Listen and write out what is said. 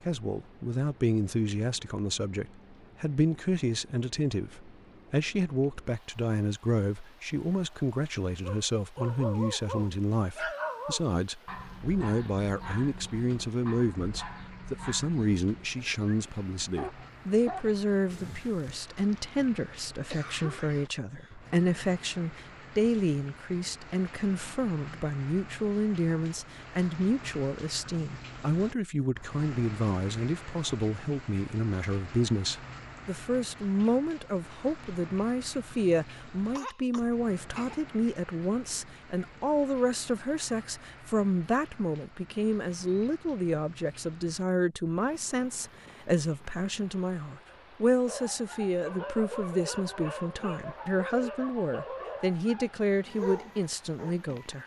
Caswell, without being enthusiastic on the subject, had been courteous and attentive. As she had walked back to Diana's grove, she almost congratulated herself on her new settlement in life. Besides, we know by our own experience of her movements that for some reason she shuns publicity. They preserve the purest and tenderest affection for each other, an affection daily increased and confirmed by mutual endearments and mutual esteem. I wonder if you would kindly advise and, if possible, help me in a matter of business. The first moment of hope that my Sophia might be my wife taught it me at once, and all the rest of her sex from that moment became as little the objects of desire to my sense as of passion to my heart. Well, says Sophia, the proof of this must be from time. Her husband were. Then he declared he would instantly go to her.